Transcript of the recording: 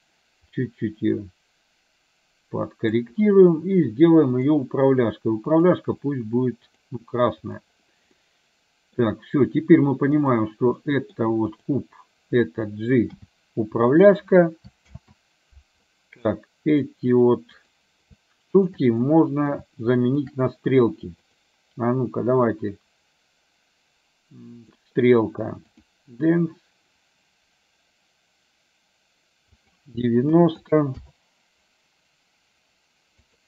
Чуть-чуть ее подкорректируем и сделаем ее управляшкой. Управляшка пусть будет красная. Так, все, теперь мы понимаем, что это вот куб, это G управляшка. Так, эти вот штуки можно заменить на стрелки. А ну-ка, давайте. Стрелка. Dance. 90.